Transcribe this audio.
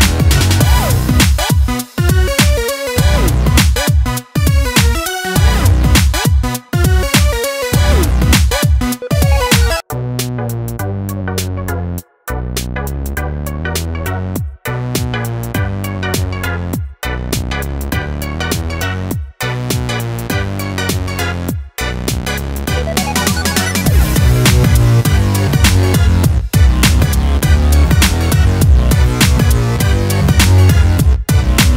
(no speech)